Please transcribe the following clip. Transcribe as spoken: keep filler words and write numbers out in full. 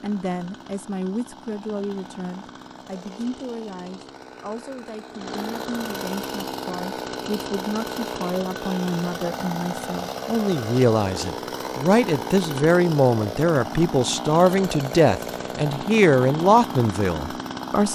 And then, as my wits gradually returned, I began to realize also that I could do nothing against my pride, which would not recoil upon my mother and myself. Only realize it. Right at this very moment, there are people starving to death, and here in Lochmanville. Our